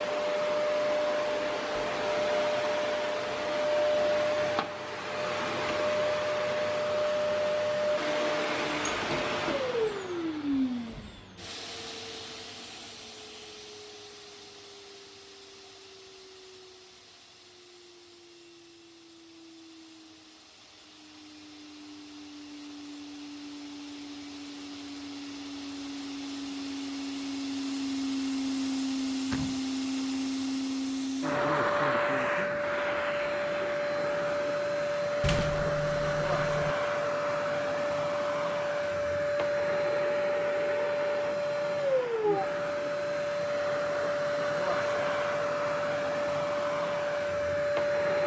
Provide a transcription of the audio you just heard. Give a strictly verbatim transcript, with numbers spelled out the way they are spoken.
(no speech)